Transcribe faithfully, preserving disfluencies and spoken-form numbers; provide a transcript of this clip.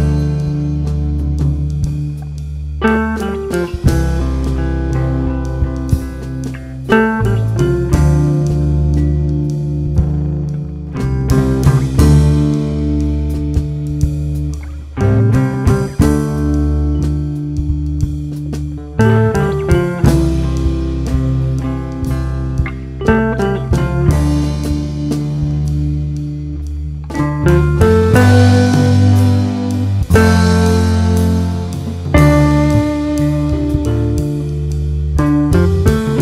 (no speech)